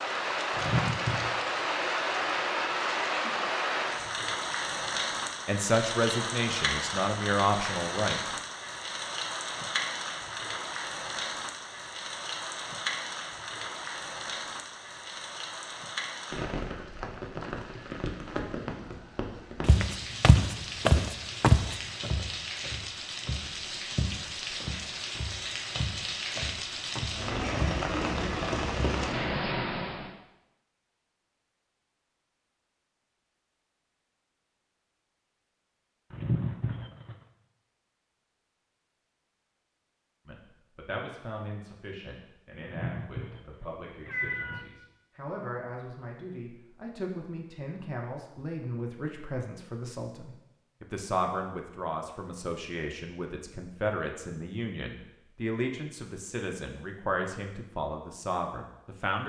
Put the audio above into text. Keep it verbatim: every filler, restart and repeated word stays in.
And such resignation is not a mere optional right. But that was found insufficient and inadequate to the public exigencies. However, as was my duty, I took with me ten camels laden with rich presents for the Sultan. If the sovereign withdraws from association with its confederates in the Union, the allegiance of the citizen requires him to follow the sovereign. The founder